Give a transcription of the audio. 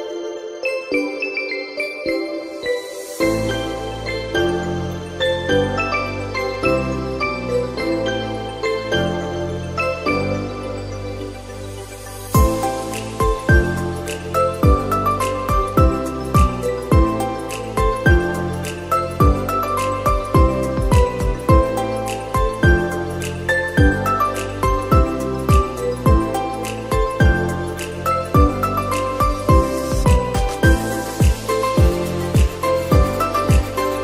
(no speech)